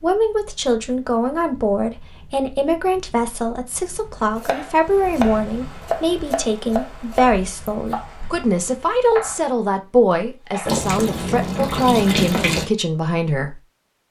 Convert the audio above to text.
Women with children going on board an immigrant vessel at 6 o'clock on February morning may be taken very slowly. Goodness, if I don't settle that boy, as the sound of fretful crying came from the kitchen behind her.